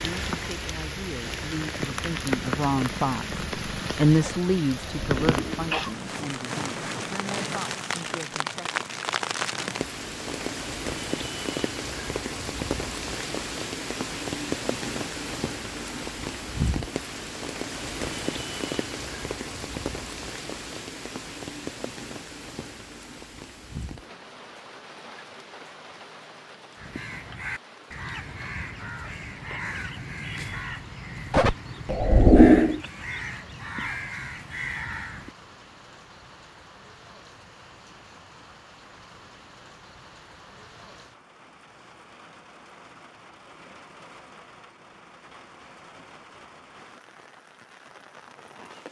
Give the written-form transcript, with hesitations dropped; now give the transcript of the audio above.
Mistaken ideas lead to the thinking of wrong thoughts, and this leads to perverted functions and disease. Turn their thoughts into a confession.